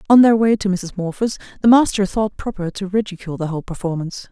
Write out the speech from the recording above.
On their way to Mrs. Morphe's, the master thought proper to ridicule the whole performance.